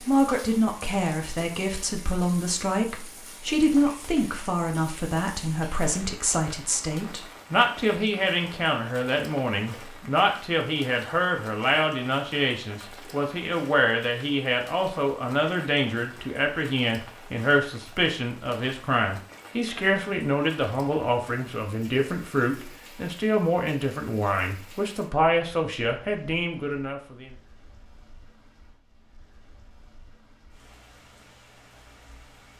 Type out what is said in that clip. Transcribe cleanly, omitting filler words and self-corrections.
Margaret did not care if their gifts had prolonged the strike. She did not think far enough for that in her present excited state. Not till he had encountered her that morning, not till he had heard her loud denunciations, was he aware that he had also another danger to apprehend in her suspicion of his crime. He scarcely noted the humble offerings of indifferent fruit and still more indifferent wine, which the pious Sophia had deemed good enough for the...